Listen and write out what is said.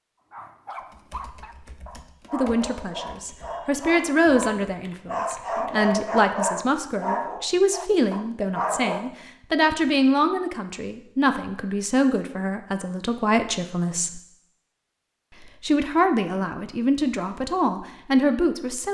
To the winter pleasures, her spirits rose under their influence, and, like Mrs. Musgrove, she was feeling, though not saying, that after being long in the country, nothing could be so good for her as a little quiet cheerfulness. She would hardly allow it even to drop at all, and her boots were so